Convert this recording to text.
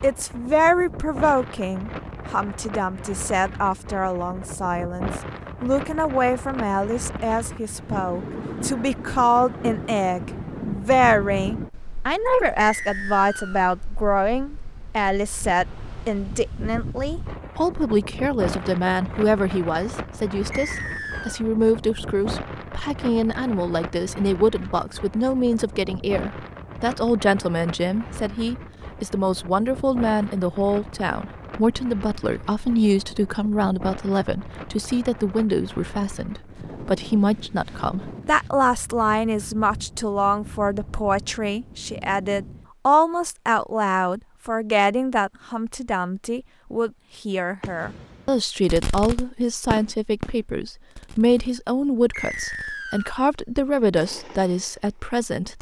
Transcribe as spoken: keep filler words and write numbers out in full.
"It's very provoking," Humpty Dumpty said after a long silence, looking away from Alice as he spoke, "to be called an egg. Very." "I never asked advice about growing," Alice said indignantly. "Palpably careless of the man, whoever he was," said Eustace, as he removed the screws. "Packing an animal like this in a wooden box with no means of getting air." "That old gentleman, Jim," said he, "is the most wonderful man in the whole town. Morton the butler often used to come round about eleven to see that the windows were fastened, but he might not come." "That last line is much too long for the poetry," she added, almost out loud, forgetting that Humpty Dumpty would hear her. "Illustrated all his scientific papers, made his own woodcuts, and carved the reredos that is at present